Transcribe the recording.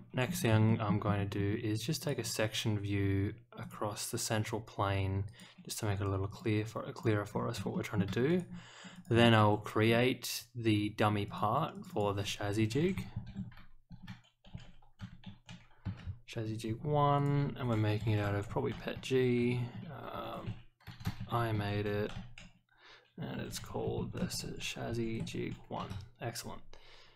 Next thing I'm going to do is just take a section view across the central plane just to make it a little clearer for us what we're trying to do. Then I'll create the dummy part for the chassis jig. Chassis jig 1, and we're making it out of probably PETG. I made it, and it's called this chassis jig 1. Excellent.